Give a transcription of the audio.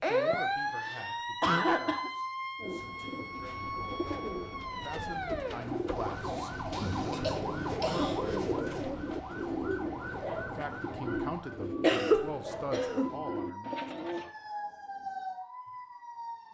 2 a beaver hat with 2 feathers. Listen to the train go ahead. Fasten the tiny clasps. In fact, the king counted them, and the 12 studs were all underneath.